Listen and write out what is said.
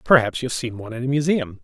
Perhaps you've seen one in a museum.